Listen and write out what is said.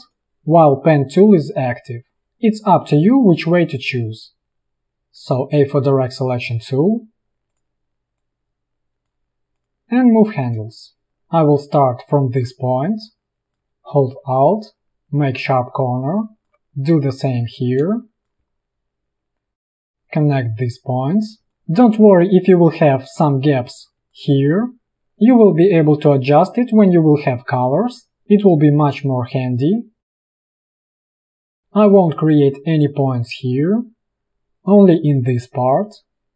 while Pen tool is active. It's up to you which way to choose. So A for Direct Selection tool, and move handles. I will start from this point, hold Alt, make sharp corner, do the same here, connect these points. Don't worry if you will have some gaps here, you will be able to adjust it when you will have colors, it will be much more handy. I won't create any points here, only in this part.